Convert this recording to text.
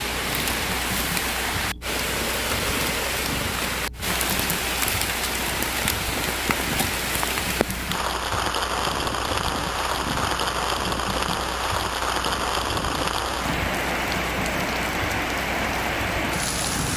(no speech)